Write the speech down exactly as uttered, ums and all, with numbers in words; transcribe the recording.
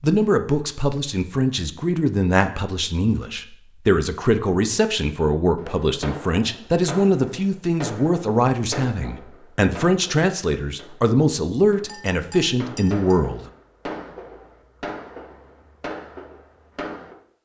The number of books published in French is greater than that published in English. There is a critical reception for a work published in French that is one of the few things worth a writer's having. And French translators are the most alert and efficient in the world.